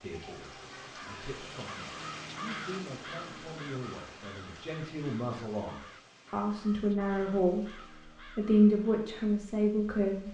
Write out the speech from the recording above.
Theobald, and Tip's company. You two are on your way, having a genteel muzzle on. Passed into a narrow hall, at the end of which hung a sable curtain.